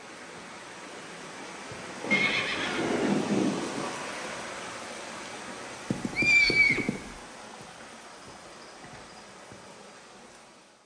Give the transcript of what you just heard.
(no speech)